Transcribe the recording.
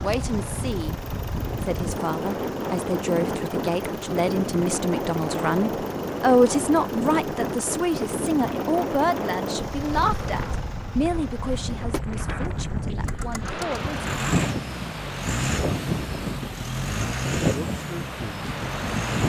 "Wait and see," said his father, as they drove through the gate which led into Mr. McDonald's run. "Oh, it is not right that the sweetest singer in all Birdland should be laughed at, merely because she has the misfortune to lack one poor little."